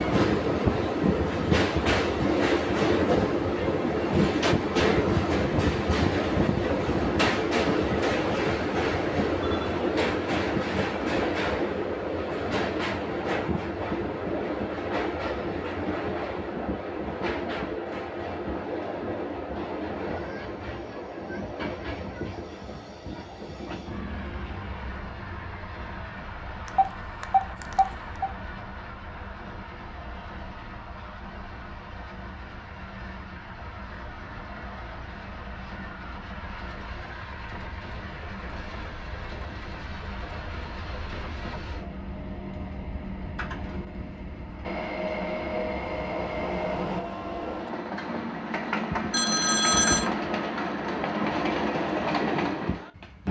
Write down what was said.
(no speech)